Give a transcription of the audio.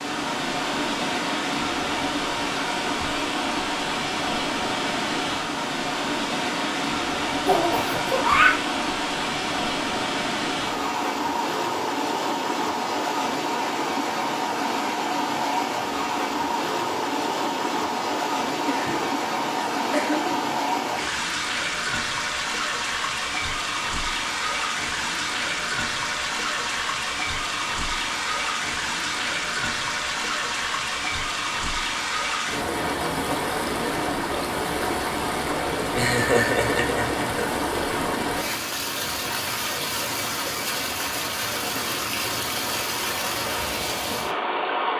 (no speech)